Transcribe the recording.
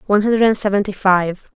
175